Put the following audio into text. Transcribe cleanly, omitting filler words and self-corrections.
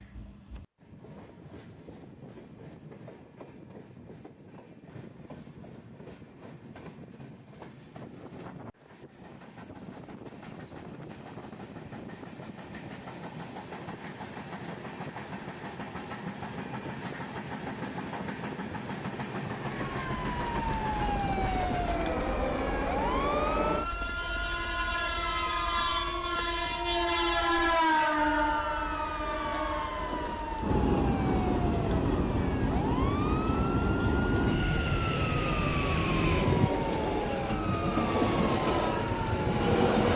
(no speech)